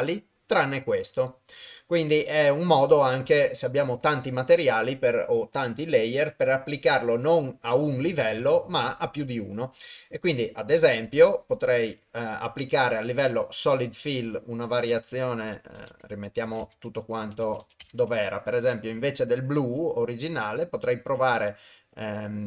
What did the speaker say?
tranne questo. Quindi è un modo anche, se abbiamo tanti materiali o tanti layer, per applicarlo non a un livello ma a più di uno. E quindi ad esempio potrei applicare a livello solid fill una variazione, rimettiamo tutto quanto dove era, per esempio invece del blu originale potrei provare